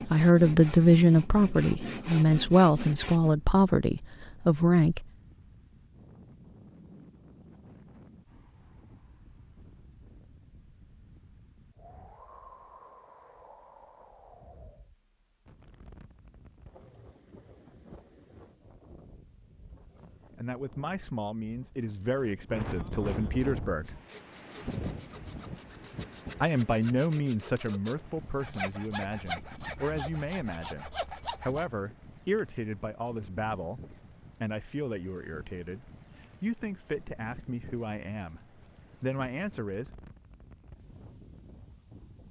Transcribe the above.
I heard of the division of property, immense wealth and squalid poverty, of rank. And that with my small means, it is very expensive to live in Petersburg. I am by no means such a mirthful person as you imagine, or as you may imagine. However, irritated by all this babble, and I feel that you are irritated, you think fit to ask me who I am. Then my answer is,